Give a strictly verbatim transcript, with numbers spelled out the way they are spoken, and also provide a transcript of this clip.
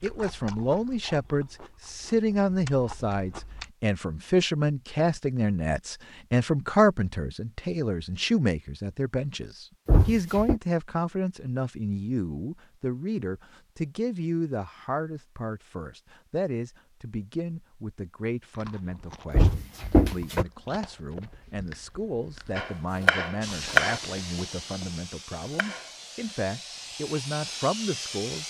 It was from lonely shepherds sitting on the hillsides, and from fishermen casting their nets, and from carpenters and tailors and shoemakers at their benches. He is going to have confidence enough in you, the reader, to give you the hardest part first. That is, to begin with the great fundamental questions. In the classroom and the schools that the minds of men are grappling with the fundamental problems. In fact, it was not from the schools